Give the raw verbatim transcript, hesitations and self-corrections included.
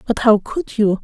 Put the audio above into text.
But how could you?